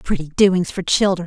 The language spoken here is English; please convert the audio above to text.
Pretty doings for children.